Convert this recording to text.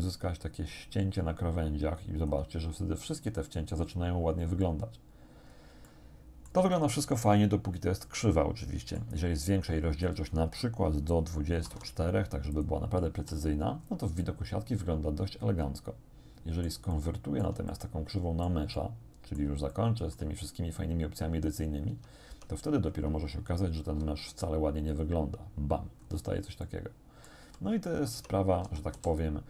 uzyskać takie ścięcie na krawędziach i zobaczcie, że wtedy wszystkie te wcięcia zaczynają ładnie wyglądać. To wygląda wszystko fajnie, dopóki to jest krzywa oczywiście. Jeżeli zwiększę jej rozdzielczość na przykład do 24, tak żeby była naprawdę precyzyjna, no to w widoku siatki wygląda dość elegancko. Jeżeli skonwertuję natomiast taką krzywą na mesha, czyli już zakończę z tymi wszystkimi fajnymi opcjami edycyjnymi, to wtedy dopiero może się okazać, że ten mesh wcale ładnie nie wygląda. Bam, dostaje coś takiego. No i to jest sprawa, że tak powiem,